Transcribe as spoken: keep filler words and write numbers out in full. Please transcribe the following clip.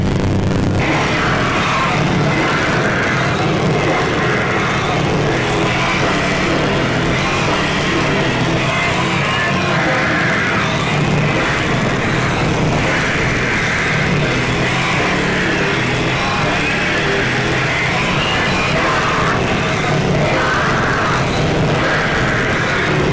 (no speech)